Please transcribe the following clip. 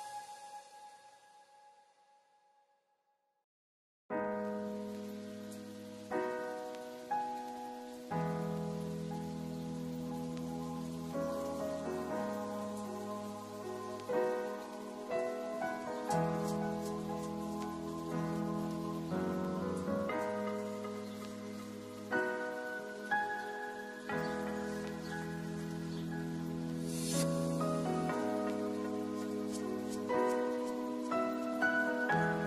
(no speech)